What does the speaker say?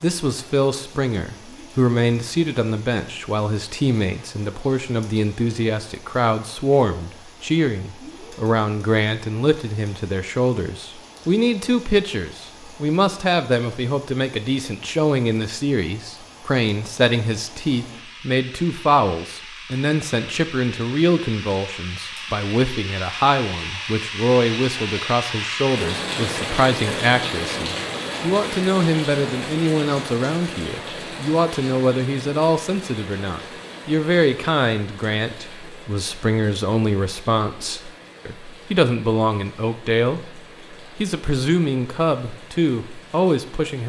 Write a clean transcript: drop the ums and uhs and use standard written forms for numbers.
This was Phil Springer, who remained seated on the bench while his teammates and a portion of the enthusiastic crowd swarmed, cheering, around Grant and lifted him to their shoulders. "We need 2 pitchers. We must have them if we hope to make a decent showing in the series." Crane, setting his teeth, made 2 fouls, and then sent Chipper into real convulsions by whiffing at a high one, which Roy whistled across his shoulders with surprising accuracy. "You ought to know him better than anyone else around here. You ought to know whether he's at all sensitive or not." "You're very kind, Grant," was Springer's only response. "He doesn't belong in Oakdale. He's a presuming cub, too, always pushing